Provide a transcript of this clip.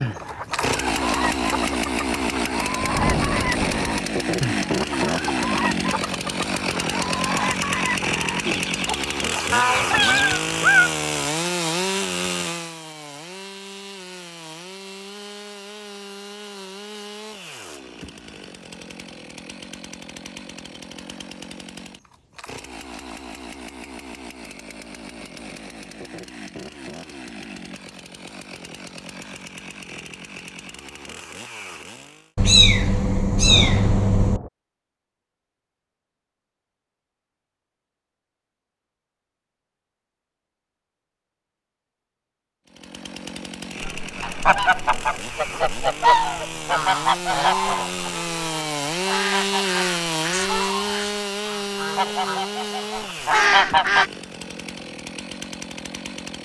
(no speech)